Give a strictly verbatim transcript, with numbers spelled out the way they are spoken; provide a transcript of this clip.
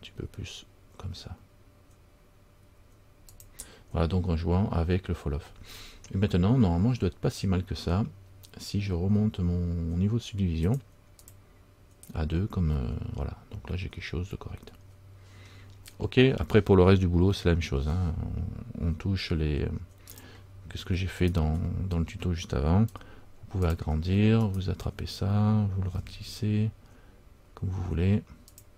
petit peu plus comme ça. Voilà, donc en jouant avec le fall off. Et maintenant, normalement, je dois être pas si mal que ça. Si je remonte mon niveau de subdivision à deux, comme euh, voilà, donc là j'ai quelque chose de correct. Ok, après pour le reste du boulot, c'est la même chose. Hein. On, on touche les. Qu'est-ce que j'ai fait dans, dans le tuto juste avant? Vous pouvez agrandir, vous attrapez ça, vous le rapetissez comme vous voulez.